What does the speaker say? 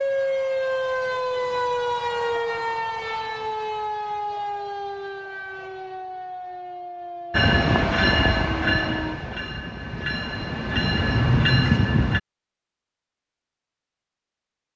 (no speech)